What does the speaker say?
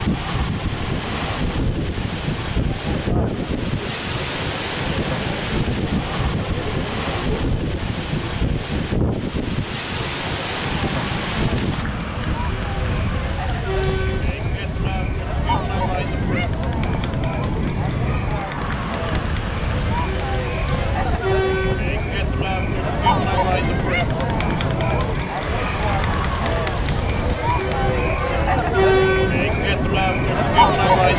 Get the